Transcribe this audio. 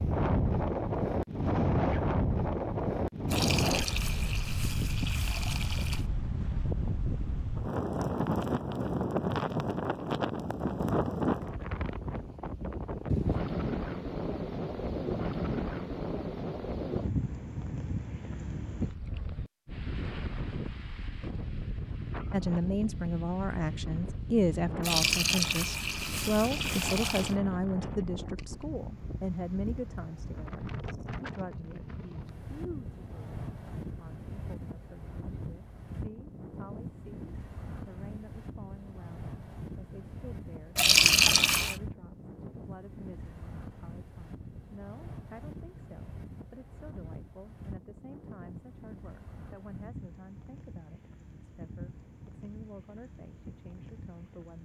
Imagine the mainspring of all our actions is, after all, self-interest. Well, this little cousin and I went to the district school and had many good times together. But yet these huge see, Holly, see the rain that was falling around us as they stood there, every drop, flooded misery on Holly's heart. No, I don't think so. But it's so delightful, and at the same time, such hard work that one has no time to think about it. Except for seeing the look on her face, she changed her tone for 1